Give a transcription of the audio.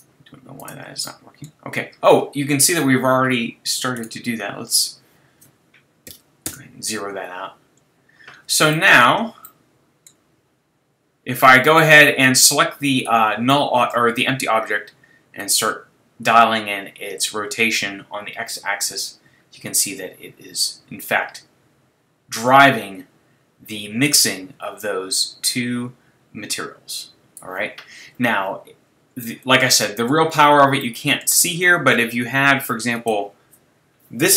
I don't know why that is not working. Okay. Oh, you can see that we've already started to do that. Let's go ahead and zero that out. So now, if I go ahead and select the null or the empty object and start dialing in its rotation on the x-axis, you can see that it is, in fact, driving the mixing of those two materials. All right. Now, like I said, the real power of it you can't see here, but if you had, for example, this